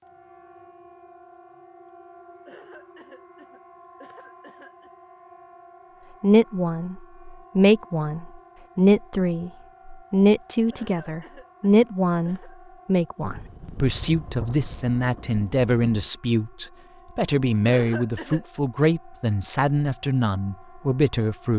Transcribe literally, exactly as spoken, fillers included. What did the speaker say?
Knit one, make one, knit three, knit two together, knit one, make one. Pursuit of this and that endeavour and dispute. Better be merry with a fruitful grape than sadden after none, or bitter fruit.